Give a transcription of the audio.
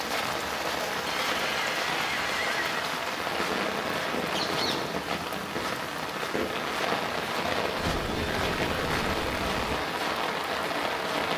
(no speech)